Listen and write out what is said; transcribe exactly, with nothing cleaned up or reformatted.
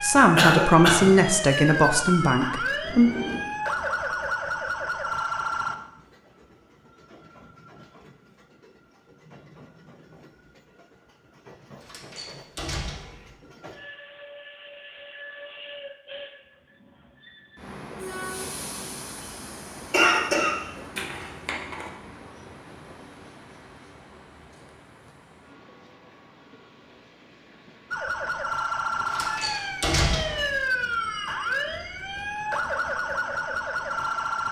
Sam had a promising nest egg in a Boston bank.